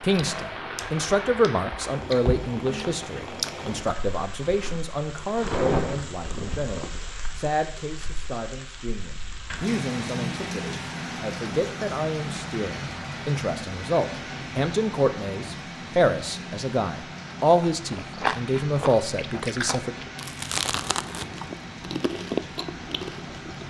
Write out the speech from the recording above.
Kingston. Instructive remarks on early English history. Instructive observations on card voting and life in general. Sad case of Stuyvesant Jr. Musings on antiquity. I forget that I am stealing. Interesting result. Hampton Court Maze. Harris as a guy. All his teeth, and gave him a false set because he suffered